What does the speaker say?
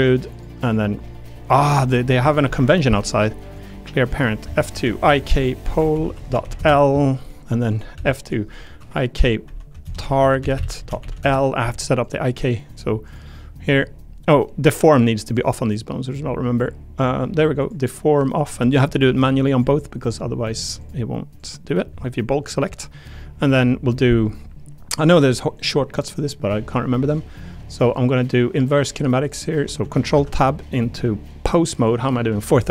And then, they're having a convention outside. Clear parent, F2, IK pole.L, and then F2, IK target.L. I have to set up the IK. So here, deform needs to be off on these bones, which I'll remember. There we go, deform off, and you have to do it manually on both because otherwise it won't do it if you bulk select. And then we'll do, I know there's shortcuts for this, but I can't remember them. So I'm going to do inverse kinematics here. So control tab into pose mode. How am I doing? 4,000.